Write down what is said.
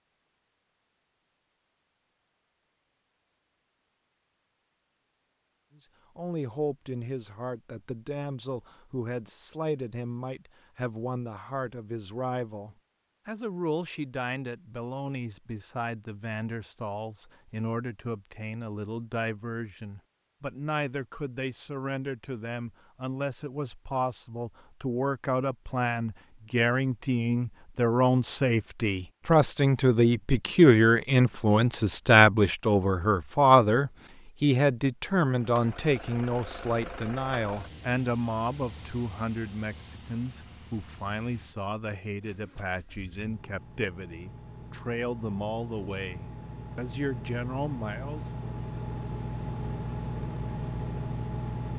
Only hoped in his heart that the damsel who had slighted him might have won the heart of his rival. As a rule, she dined at Belloni's beside the Van der Staals in order to obtain a little diversion. But neither could they surrender to them unless it was possible to work out a plan guaranteeing their own safety. Trusting to the peculiar influence established over her father, he had determined on taking no slight denial, and a mob of 200 Mexicans, who finally saw the hated Apaches in captivity, trailed them all the way. "Does your general, Miles,